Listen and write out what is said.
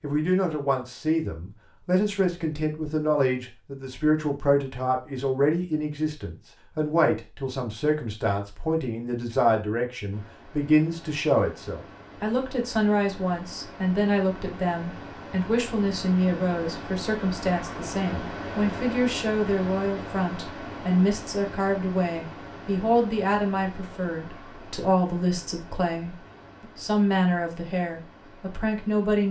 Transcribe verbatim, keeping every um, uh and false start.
If we do not at once see them, let us rest content with the knowledge that the spiritual prototype is already in existence, and wait till some circumstance pointing in the desired direction begins to show itself. I looked at sunrise once, and then I looked at them, and wishfulness in me arose for circumstance the same. When figures show their royal front, and mists are carved away, behold the atom I preferred to all the lists of clay. Some manner of the hair, a prank nobody